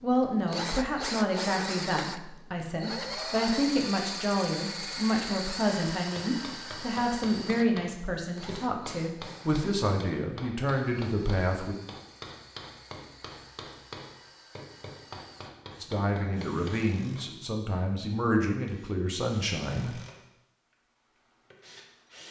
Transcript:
"Well, no, perhaps not exactly that," I said, "but I think it much jollier, much more pleasant, I mean, to have some very nice person to talk to." With this idea, he turned into the path diving into ravines, sometimes emerging into clear sunshine.